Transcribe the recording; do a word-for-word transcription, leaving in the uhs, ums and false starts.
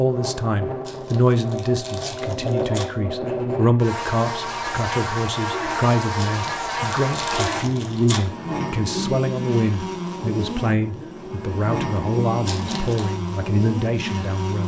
All this time, the noise in the distance had continued to increase. The rumble of carts, the clatter of horses, cries of men, a great confused booming came swelling on the wind, and it was plain that the rout of the whole army was pouring like an inundation down the road.